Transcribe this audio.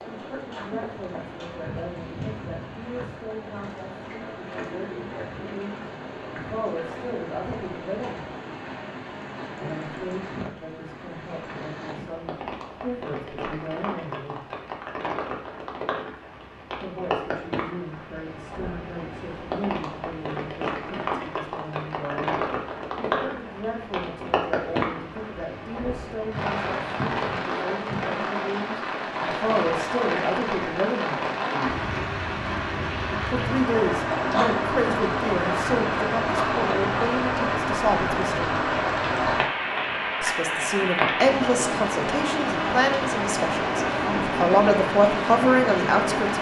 For 3 days, I am crazed with fear and have searched about this corner in vain attempts to solve its mystery. This was the scene of endless consultations and plannings and discussions, with Carlotta the Fourth hovering on the outskirts